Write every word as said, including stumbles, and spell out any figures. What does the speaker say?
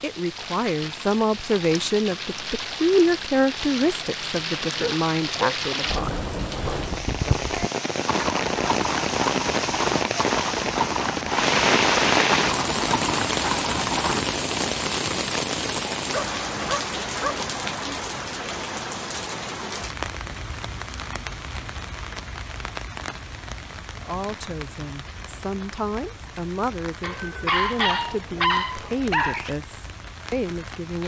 It requires some observation of the peculiar characteristics of the different minds acted upon. All chosen. Sometimes a mother isn't considered enough to be aimed at this. Aim is giving